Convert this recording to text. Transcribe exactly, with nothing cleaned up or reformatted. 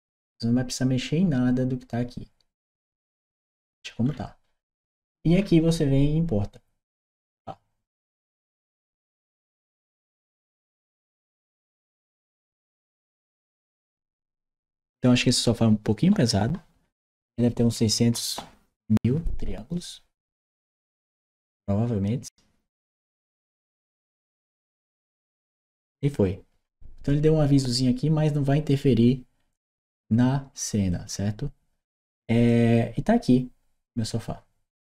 Você não vai precisar mexer em nada do que está aqui. Deixa como está. E aqui você vem e importa. Tá. Então acho que esse sofá é um pouquinho pesado. Ele deve ter uns seiscentos mil triângulos. Provavelmente. E foi. Então ele deu um avisozinho aqui, mas não vai interferir na cena, certo? É, e tá aqui meu sofá.